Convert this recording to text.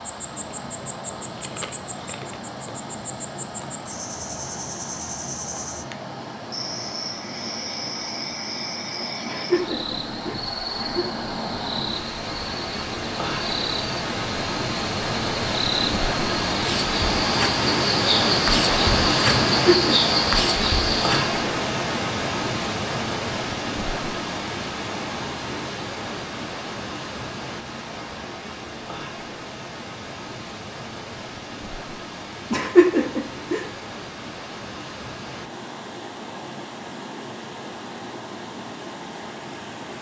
(no speech)